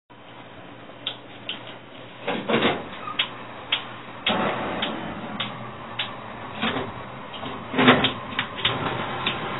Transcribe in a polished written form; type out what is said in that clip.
(no speech)